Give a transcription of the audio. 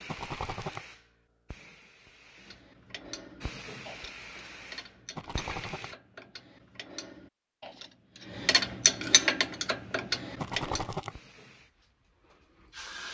(no speech)